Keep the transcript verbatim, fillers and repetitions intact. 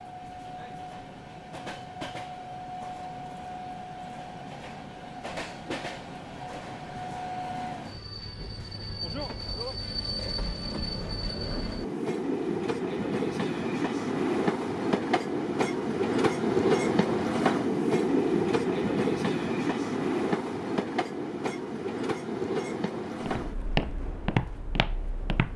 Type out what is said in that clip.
Bonjour. Bonjour.